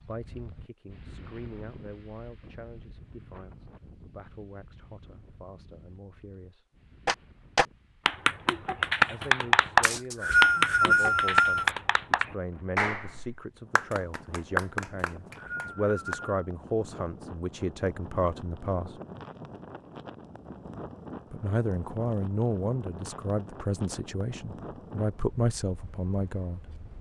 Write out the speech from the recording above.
Biting, kicking, screaming out their wild challenges of defiance, the battle waxed hotter, faster, and more furious. As they moved slowly along, Cowboy Horsehunter explained many of the secrets of the trail to his young companion, as well as describing horse hunts in which he had taken part in the past. But neither inquiry nor wonder described the present situation, and I put myself upon my guard.